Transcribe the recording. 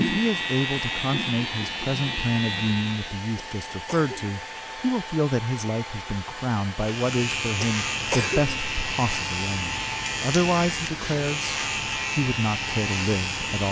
If he is able to consummate his present plan of union with the youth just referred to, he will feel that his life has been crowned by what is for him the best possible end. Otherwise, he declares, he would not care to live at all.